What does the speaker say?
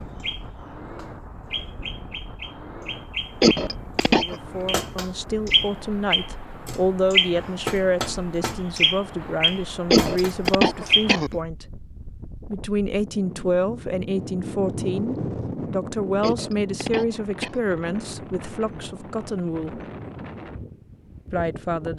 On a still autumn night, although the atmosphere at some distance above the ground is some degrees above the freezing point. Between 1812 and 1814, Dr. Wells made a series of experiments with flocks of cotton wool, replied Father